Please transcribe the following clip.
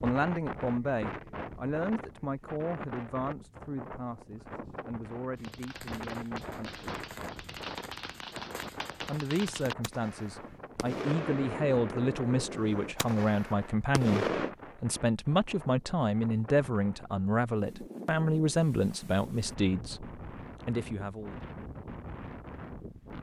On landing at Bombay, I learned that my corps had advanced through the passes and was already deep in the enemy's country. Under these circumstances, I eagerly hailed the little mystery which hung around my companion, and spent much of my time in endeavouring to unravel it. Family resemblance about misdeeds, and if you have all.